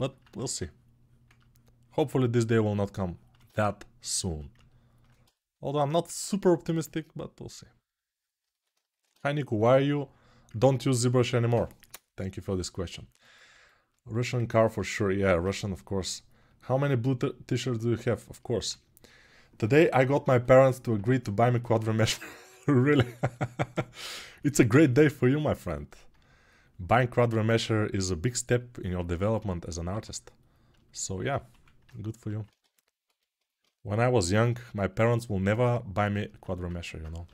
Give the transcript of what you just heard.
But we'll see. Hopefully this day will not come that soon. Although I'm not super optimistic, but we'll see. Hi Nico, why you don't use ZBrush anymore? Thank you for this question. Russian car for sure, yeah, Russian of course. How many blue t-shirts do you have? Of course. Today I got my parents to agree to buy me Quadra Mesh. Really? It's a great day for you, my friend. Buying Quadra Mesher is a big step in your development as an artist. So yeah, good for you. When I was young, my parents will never buy me Quadra Mesher, you know.